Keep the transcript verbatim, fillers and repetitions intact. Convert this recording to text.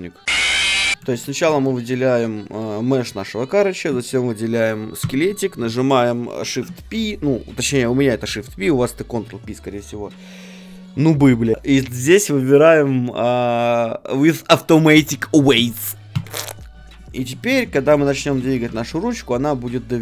То есть сначала мы выделяем э, меш нашего карыча, затем выделяем скелетик, нажимаем Shift-P, ну, точнее, у меня это Shift-P, у вас это контрол-P, скорее всего. Нубы, бля. И здесь выбираем э, With Automatic Weights. И теперь, когда мы начнем двигать нашу ручку, она будет